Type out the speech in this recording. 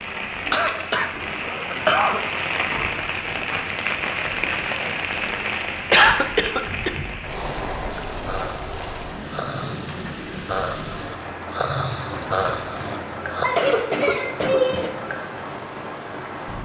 (no speech)